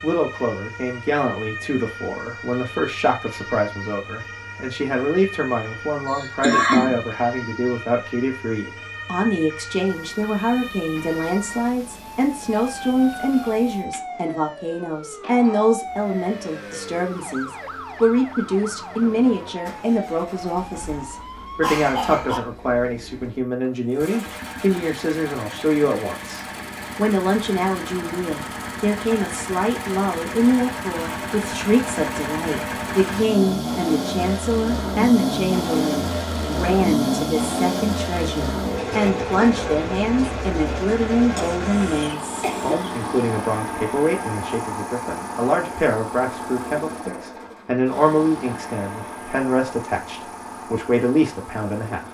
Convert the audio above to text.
Little Clover came gallantly to the fore when the first shock of surprise was over, and she had relieved her mind with one long private cry over having to do without Katie Freed. On the exchange there were hurricanes and landslides and snowstorms and glaciers and volcanoes, and those elemental disturbances were reproduced in miniature in the brokers' offices. Ripping out a tuck doesn't require any superhuman ingenuity. Give me your scissors and I'll show you at once. When the luncheon hour drew near, there came a slight lull in the uproar with shrieks of delight. The king and the chancellor and the chamberlain ran to this second treasure and plunged their hands in the glittering golden mass. Including a bronze paperweight in the shape of a griffin, a large pair of brass screw candlesticks, and an ormolu inkstand with pen rest attached, which weighed at least 1.5 pounds.